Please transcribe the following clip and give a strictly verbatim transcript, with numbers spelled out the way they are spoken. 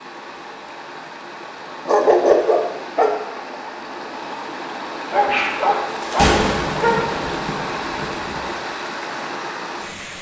(no speech)